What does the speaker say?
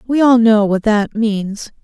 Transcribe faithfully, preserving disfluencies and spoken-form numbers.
We all know what that means.